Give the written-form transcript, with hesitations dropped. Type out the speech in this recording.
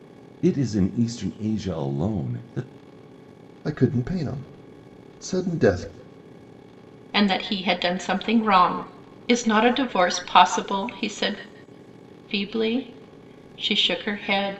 It is in Eastern Asia alone that I couldn't paint him. Sudden death. And that he had done something wrong. Is not a divorce possible? He said feebly. She shook her head.